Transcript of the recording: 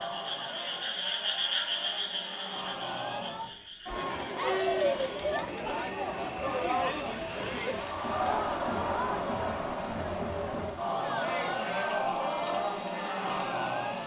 (no speech)